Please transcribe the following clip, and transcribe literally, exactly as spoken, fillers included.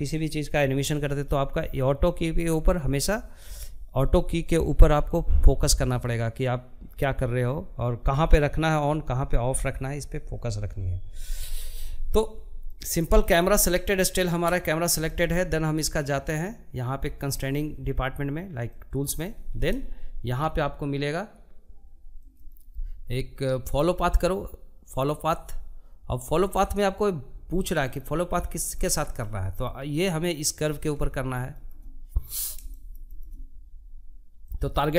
किसी भी चीज़ का एनिमेशन करते तो आपका ऑटो की के ऊपर हमेशा ऑटो की के ऊपर आपको फोकस करना पड़ेगा कि आप क्या कर रहे हो और कहाँ पे रखना है ऑन, कहाँ पे ऑफ रखना है, इस पर फोकस रखनी है। तो सिंपल कैमरा सेलेक्टेड, स्टिल हमारा कैमरा सेलेक्टेड है। देन हम इसका जाते हैं यहाँ पे कंस्ट्रेनिंग डिपार्टमेंट में, लाइक टूल्स में। देन यहाँ पे आपको मिलेगा एक फॉलो पाथ करो, फॉलो पाथ। अब फॉलो पाथ में आपको पूछ रहा है कि फॉलो पाथ किसके साथ करना है, तो ये हमें इस कर्व के ऊपर करना है। तो टारगेट